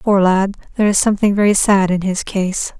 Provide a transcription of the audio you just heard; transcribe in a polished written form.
Poor lad, there is something very sad in his case.